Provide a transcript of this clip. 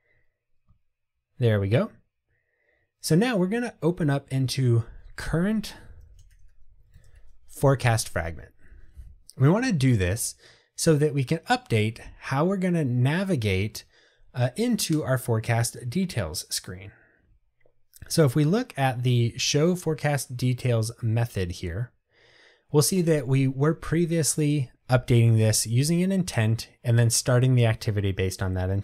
There we go. So now we're going to open up into current forecast fragment. We want to do this so that we can update how we're going to navigate into our forecast details screen. So if we look at the show forecast details method here, we'll see that we were previously updating this using an intent and then starting the activity based on that intent.